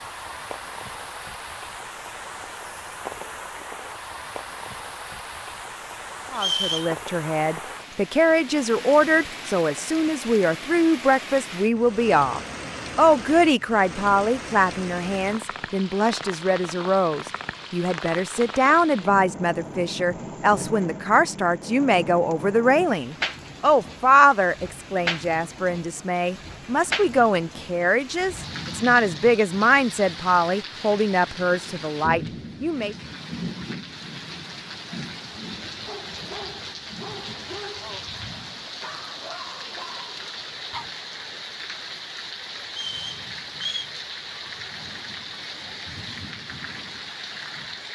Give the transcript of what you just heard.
Pause her to lift her head. The carriages are ordered, so as soon as we are through breakfast, we will be off. Oh, goody, cried Polly, clapping her hands, then blushed as red as a rose. You had better sit down, advised Mother Fisher, else when the car starts, you may go over the railing. Oh, Father, exclaimed Jasper in dismay. Must we go in carriages? It's not as big as mine, said Polly, holding up hers to the light. You may...